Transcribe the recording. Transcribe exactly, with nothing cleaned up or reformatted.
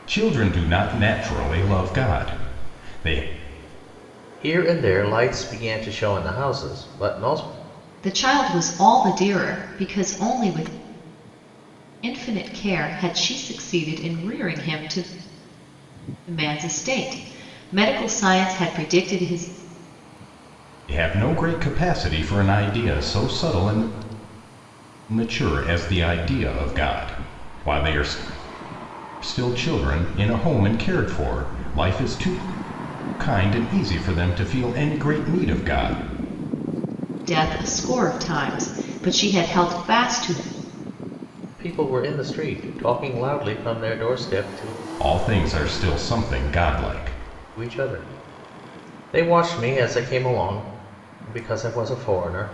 Children do not naturally love God. They Here and there lights began to show in the houses, but most... The child was all the dearer, because only with infinite care had she succeeded in rearing him to the man's estate. Medical science had predicted his... They have no great capacity for an idea so subtle and mature as the idea of God. While they are still children in a home and cared for, life is too kind and easy for them to feel any great need of God. Death a score of times, but she had held fast to him. People were in the street, talking loudly from their doorstep to... All things are still something godlike. To each other. They watched me as I came along, because I was a foreigner.